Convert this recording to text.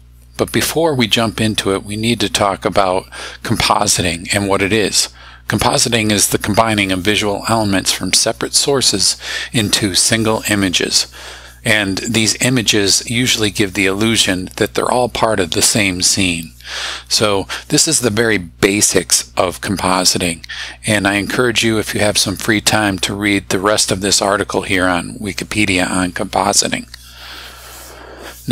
But before we jump into it, we need to talk about compositing and what it is. Compositing is the combining of visual elements from separate sources into single images. And these images usually give the illusion that they're all part of the same scene. So this is the very basics of compositing. And I encourage you, if you have some free time, to read the rest of this article here on Wikipedia on compositing.